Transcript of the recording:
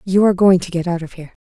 You are going to get out of here.